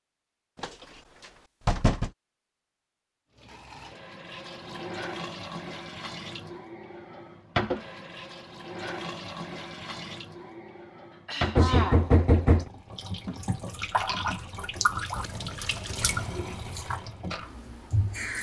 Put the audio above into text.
(no speech)